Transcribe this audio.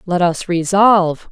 Let us resolve